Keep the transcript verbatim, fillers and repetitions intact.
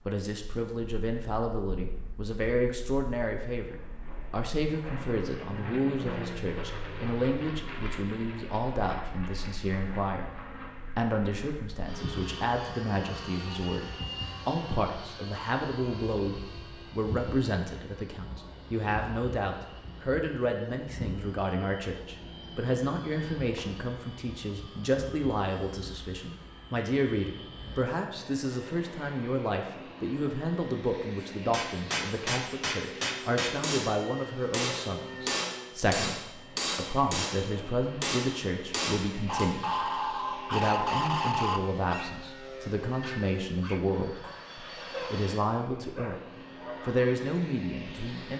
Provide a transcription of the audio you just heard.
But as this privilege of infallibility was a very extraordinary favor, our Saviour confers it on the rulers of his church in a language which removes all doubt from the sincere inquirer, and under circumstances which add to the majesty of his word. All parts of the habitable globe were represented at the council. You have, no doubt, heard and read many things regarding our church, but has not your information come from teachers justly liable to suspicion? My dear reader, perhaps this is the first time in your life that you have handled a book in which the doctrines of the Catholic Church are expounded by one of her own sons. Second, a promise that his presence with the Church will be continued, without any interval of absence, to the consummation of the world. It is liable to err, for there is no medium between